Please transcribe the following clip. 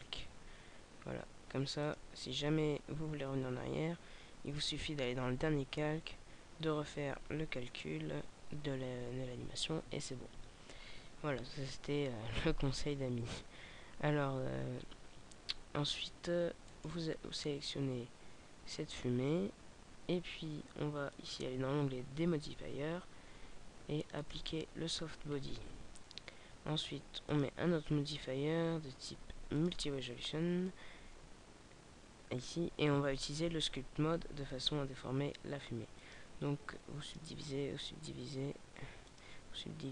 Voilà, comme ça, si jamais vous voulez revenir en arrière, il vous suffit d'aller dans le dernier calque, de refaire le calcul de l'animation et c'est bon. Voilà, ça c'était le conseil d'Ami. Alors, ensuite, vous sélectionnez cette fumée et puis on va ici aller dans l'onglet des modifiers et appliquer le soft body. Ensuite, on met un autre modifier de type multi-resolution ici et on va utiliser le sculpt mode de façon à déformer la fumée. Donc vous subdivisez